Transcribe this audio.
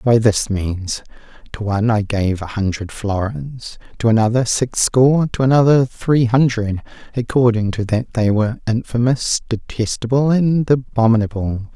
By this means, to one I gave 100 florins, to another 60, to another 300, according to that they were infamous, detestable, and abominable.